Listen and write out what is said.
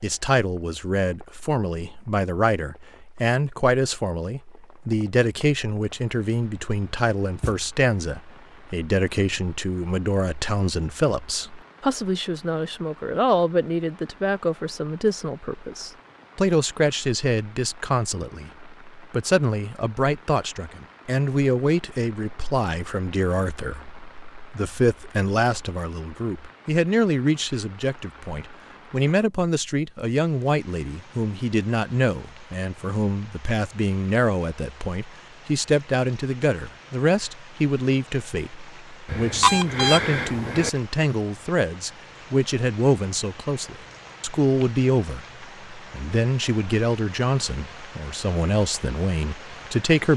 Its title was read formally by the writer, and, quite as formally, the dedication which intervened between title and first stanza, a dedication to Medora Townsend Phillips. Possibly she was not a smoker at all, but needed the tobacco for some medicinal purpose. Plato scratched his head disconsolately, but suddenly a bright thought struck him, and we await a reply from dear Arthur, the fifth and last of our little group. He had nearly reached his objective point when he met upon the street a young white lady whom he did not know, and for whom, the path being narrow at that point, he stepped out into the gutter. The rest he would leave to fate, which seemed reluctant to disentangle threads which it had woven so closely. School would be over, and then she would get Elder Johnson, or someone else than Wayne, to take her